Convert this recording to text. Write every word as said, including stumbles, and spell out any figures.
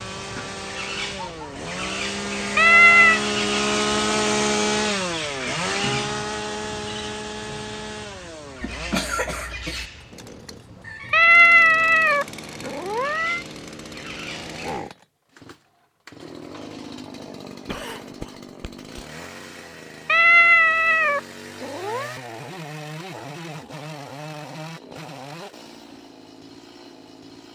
(no speech)